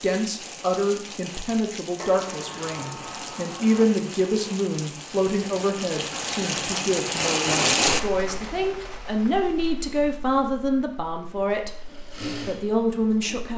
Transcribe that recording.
Dense, utter, impenetrable darkness reigned, and even the gibbous moon floating overhead seemed too good to know light. Boy's the thing, and no need to go farther than the barn for it. But the old woman shook her